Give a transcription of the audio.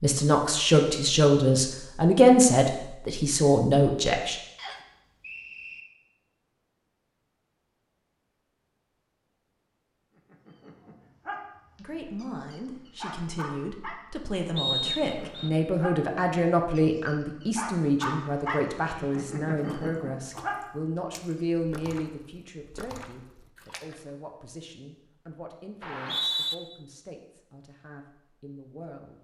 Mr. Knox shrugged his shoulders and again said that he saw no objection. Great mind, she continued, to play them all a trick. Neighbourhood of Adrianople and the eastern region, where the great battle is now in progress, will not reveal merely the future of Turkey, but also what position and what influence the Balkan states are to have in the world.